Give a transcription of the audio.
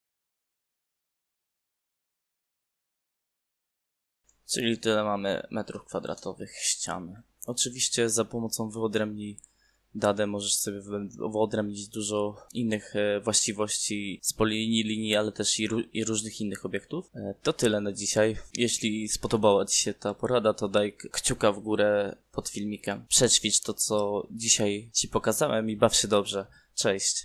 Czyli tyle mamy metrów kwadratowych ścian. Oczywiście za pomocą wyodrębnij dadę możesz sobie wyodrębnić dużo innych właściwości z polilinii, ale też i różnych innych obiektów. To tyle na dzisiaj. Jeśli spodobała Ci się ta porada, to daj kciuka w górę pod filmikiem. Przećwicz to, co dzisiaj Ci pokazałem i baw się dobrze. Cześć!